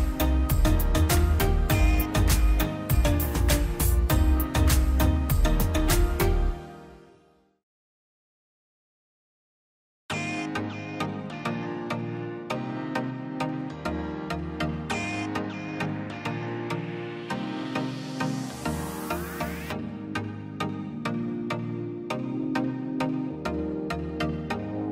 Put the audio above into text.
(no speech)